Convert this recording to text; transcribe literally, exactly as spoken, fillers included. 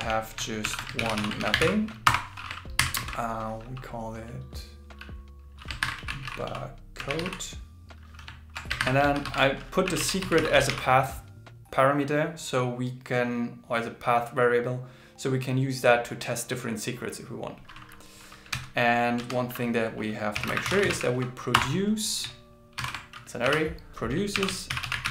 have just one mapping. Uh, we call it barcode. And then I put the secret as a path parameter, so we can, or as a path variable, so we can use that to test different secrets if we want. And one thing that we have to make sure is that we produce, it's an array, produces